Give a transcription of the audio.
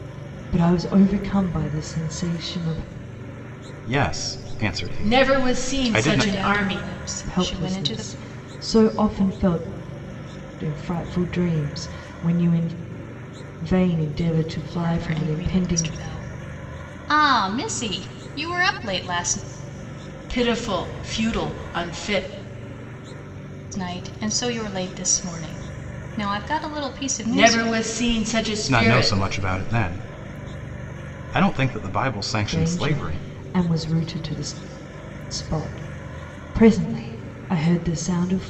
But I was overcome by the sensation of... Yes, answered he. Never was seen such an army. Helplessness, so often felt in frightful dreams, when you in vain endeavoured to fly from an impending... Ah, Missy, you were up late last night. Pitiful, futile, unfit night, and so you were late this morning. Now I've got a little piece of news. Never was seen such a spirit. Not know so much about it then. I don't think that the Bible sanctions slavery. And was rooted to the spot. Presently, I heard the sound of